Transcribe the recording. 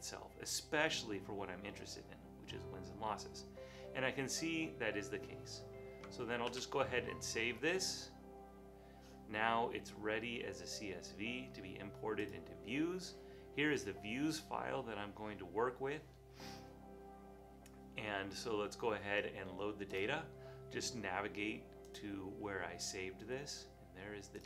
itself, especially for what I'm interested in, which is wins and losses. And I can see that is the case. So then I'll just go ahead and save this. Now it's ready as a CSV to be imported into Views. Here is the Views file that I'm going to work with. And so let's go ahead and load the data. Just navigate to where I saved this, and there is the